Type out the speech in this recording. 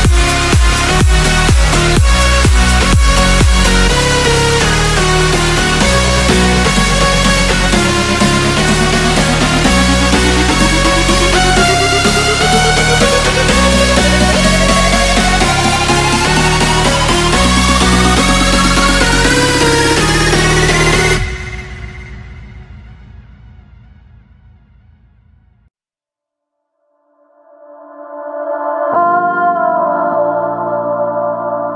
(no speech)